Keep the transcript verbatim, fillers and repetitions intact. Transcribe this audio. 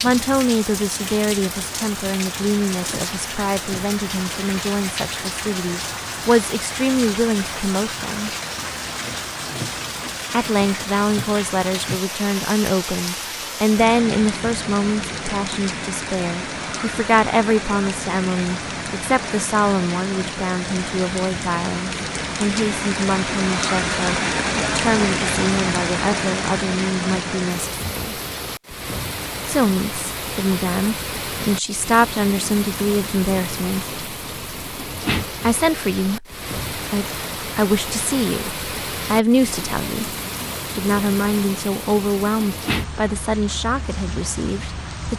Montoni, though the severity of his temper and the gloominess of his pride prevented him from enjoying such festivities, was extremely willing to promote them. At length Valancourt's letters were returned unopened, and then, in the first moments of passionate despair, he forgot every promise to Emily, except the solemn one which bound him to avoid violence, and hastened to Montoni's chateau, determined to see him by whatever other means might be necessary. "So, niece," said Madame, and she stopped under some degree of embarrassment, "I sent for you. I, I wish to see you. I have news to tell you." Had not her mind been so overwhelmed by the sudden shock it had received, that